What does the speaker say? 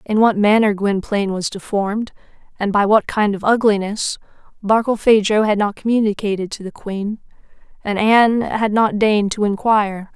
In what manner Gwynplaine was deformed, and by what kind of ugliness, Barkilphedro had not communicated to the queen, and Anne had not deigned to inquire.